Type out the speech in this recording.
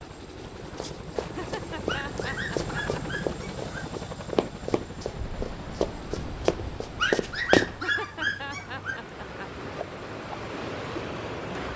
(no speech)